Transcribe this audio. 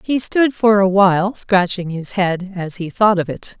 He stood for a while, scratching his head as he thought of it.